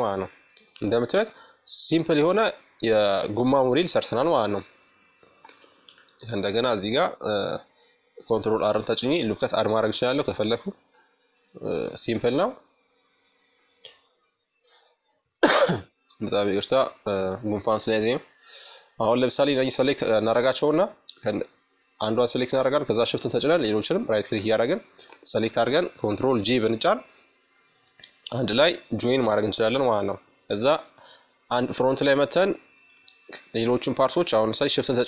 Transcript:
ማለት ነው እንደምታዩት ሲምፕል የሆነ የጎማ ሞዴል ሰርተናል ማለት ነው እንደገና እዚህ ጋር ኮንትሮል አር ተጭኜ ሉፕከት አድ ማድረግ ይችላል ከፈለኩ ሲምፕል ነው በጣም ይርሳ ጉንፋን ስለዚህ አሁን ለምሳሌ እነዚህ ሴሌክት እናደርጋቸውና አንዷን ሴሌክት እናደርጋለን ከዛ ሽፍትን ተጭነን ሌሎችንም ራይት ክሊክ ያደርገን ሴሌክት አድርገን ኮንትሮል ጂ ብንጫን አንድ ላይ ጆይን ማድረግ እንችላለን ማለት ነው ከዛ አንድ ፍሮንት ላይ መተን ሌሎችን ፓርቶች አሁን ለምሳሌ ሽፍትን